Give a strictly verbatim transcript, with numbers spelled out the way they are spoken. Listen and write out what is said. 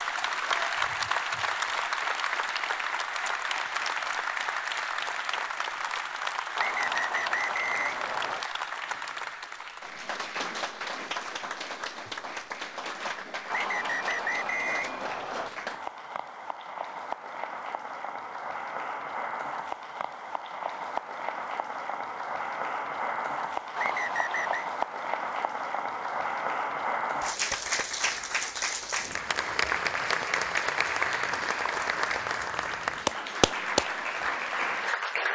(no speech)